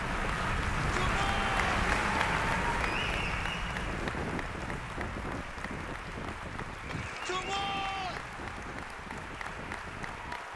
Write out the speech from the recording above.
(no speech)